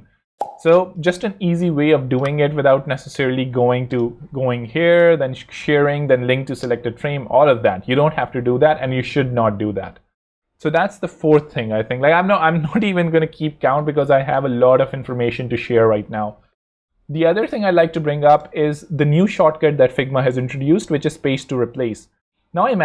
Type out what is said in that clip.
So just an easy way of doing it without necessarily going here, then sharing, then link to selected frame, all of that. You don't have to do that, and you should not do that. So that's the fourth thing, I think. Like I'm not even going to keep count because I have a lot of information to share right now. The other thing I'd like to bring up is the new shortcut that Figma has introduced, which is paste to replace. Now